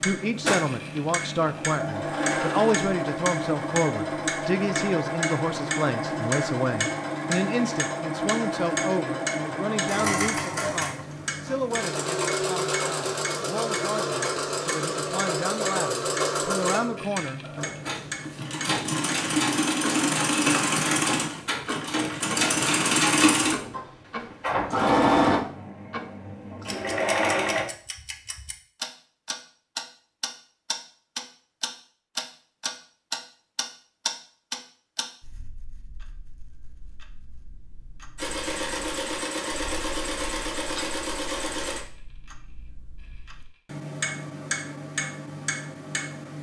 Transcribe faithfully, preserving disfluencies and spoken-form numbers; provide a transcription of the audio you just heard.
Through each settlement, he walked Stark quietly, but always ready to throw himself forward, dig his heels into the horse's flanks, and race away. In an instant, he had swung himself over and was running down the roof of the croft, silhouetted against the cloud sky, and all the guardsmen, so that he could climb down the ladder, turn around the corner, and